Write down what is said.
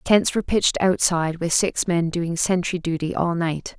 Tents were pitched outside with 6 men doing sentry duty all night.